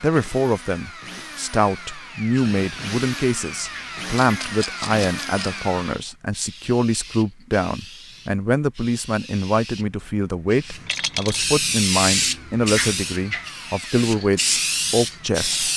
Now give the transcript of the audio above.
There were 4 of them, stout, new-made wooden cases, clamped with iron at the corners and securely screwed down. And when the policeman invited me to feel the weight, I was put in mind, in a lesser degree, of Dilworthwaite's oak chest.